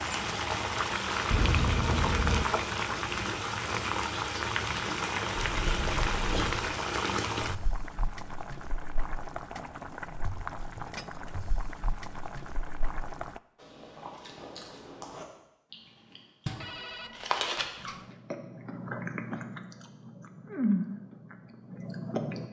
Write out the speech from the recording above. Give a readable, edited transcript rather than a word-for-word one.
(no speech)